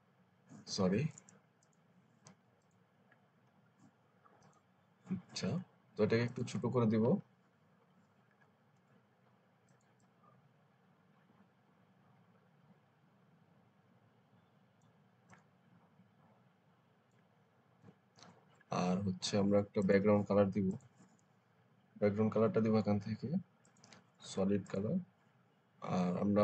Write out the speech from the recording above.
আচ্ছা, তো এটাকে একটু ছোট করে দিব। আর হচ্ছে আমরা একটা ব্যাকগ্রাউন্ড কালার দিব। ব্যাকগ্রাউন্ড কালারটা দিব এখান থেকে সলিড কালার। আর আমরা